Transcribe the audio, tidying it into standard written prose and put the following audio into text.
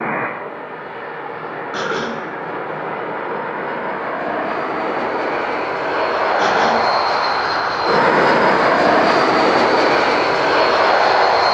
(no speech)